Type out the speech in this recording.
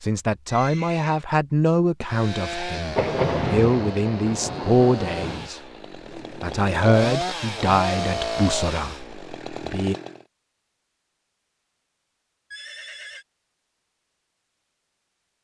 Since that time I have had no account of him, till within these 4 days, that I heard he died at Bussorah.